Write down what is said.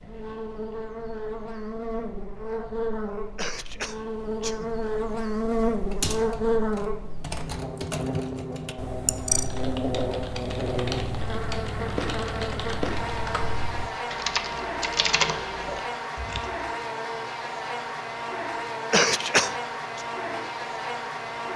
(no speech)